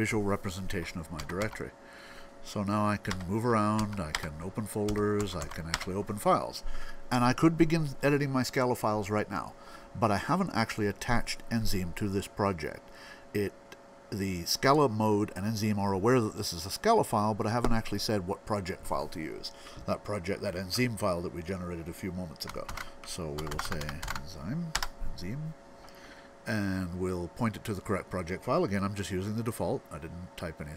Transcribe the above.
visual representation of my directory. So now I can move around, I can open folders, I can actually open files. And I could begin editing my Scala files right now, but I haven't actually attached Enzyme to this project. The Scala mode and Enzyme are aware that this is a Scala file, but I haven't actually said what project file to use. That Enzyme file that we generated a few moments ago. So we will say Enzyme, and we'll point it to the correct project file. Again, I'm just using the default. I didn't type anything.